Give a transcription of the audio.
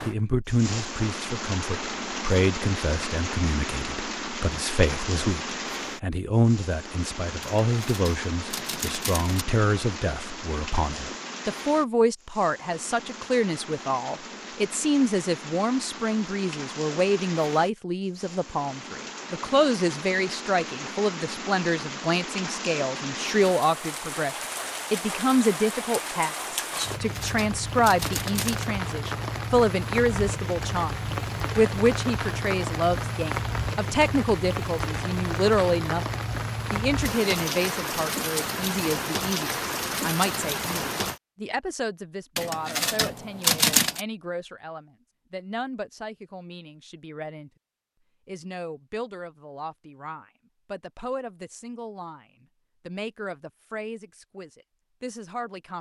He importuned his priests for comfort, prayed, confessed, and communicated, but his faith was weak, and he owned that, in spite of all his devotions, the strong terrors of death were upon him. The four-voiced part has such a clearness withal. It seems as if warm spring breezes were waving the lithe leaves of the palm tree. The close is very striking, full of the splendors of glancing scales and shrill octave progression. It becomes a difficult task to transcribe the easy transition, full of an irresistible charm, with which he portrays love's game. Of technical difficulties he knew literally nothing. The intricate and evasive parts were as easy as the easiest, I might say easy. The episodes of this ballade are so attenuated in any grosser elements that none but psychical meanings should be read into. Is no builder of the lofty rhyme, but the poet of the single line, the maker of the phrase exquisite. This is hardly